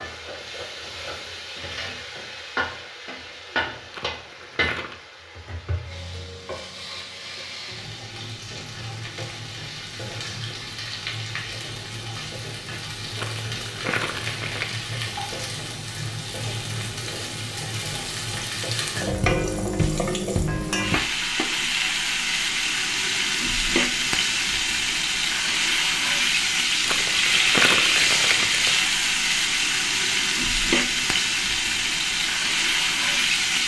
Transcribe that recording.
(no speech)